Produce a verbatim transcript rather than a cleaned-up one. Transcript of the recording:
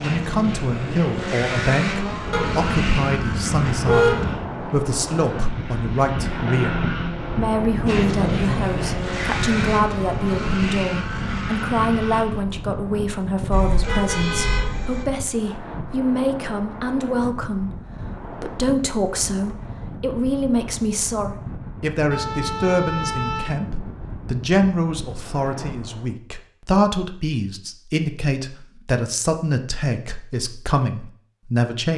When you come to a hill or a bank, occupy the sun side, with the slope on your right rear. Mary hurried out of the house, catching gladly at the open door, and crying aloud when she got away from her father's presence. "Oh, Bessie, you may come and welcome, but don't talk so. It really makes me sorry." If there is disturbance in camp, the general's authority is weak. Startled beasts indicate that a sudden attack is coming. Never change.